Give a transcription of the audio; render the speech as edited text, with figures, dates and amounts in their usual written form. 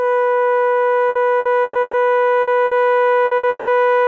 (no speech)